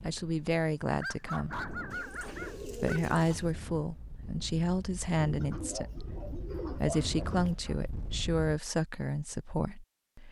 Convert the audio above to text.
I shall be very glad to come." But her eyes were full, and she held his hand an instant, as if she clung to it, sure of succor and support.